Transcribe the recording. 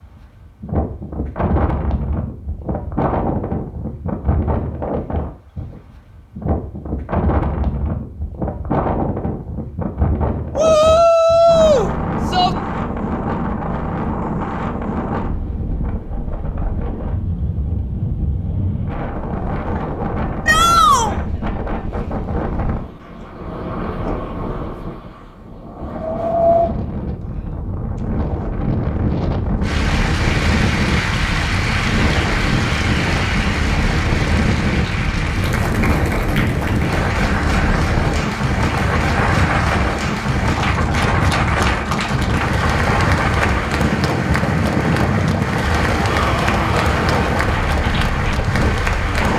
(no speech)